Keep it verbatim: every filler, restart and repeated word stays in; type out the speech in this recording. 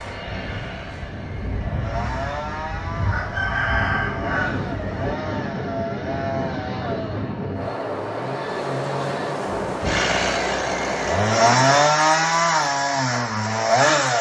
(no speech)